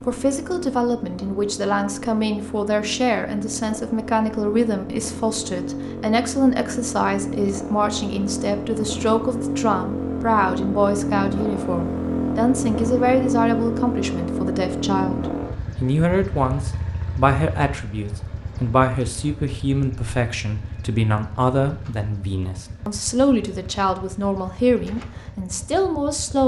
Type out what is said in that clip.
For physical development in which the lungs come in for their share and the sense of mechanical rhythm is fostered, an excellent exercise is marching in step to the stroke of the drum, proud in Boy Scout uniform. Dancing is a very desirable accomplishment for the deaf child. He knew her at once, by her attributes and by her superhuman perfection, to be none other than Venus. Slowly to the child with normal hearing, and still more slowly